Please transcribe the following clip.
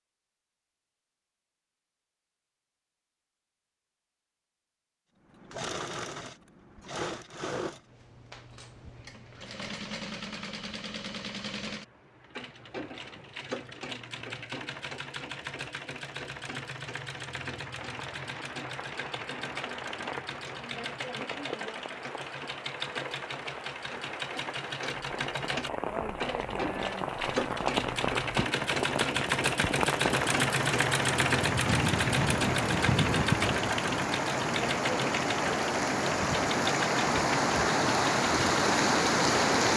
(no speech)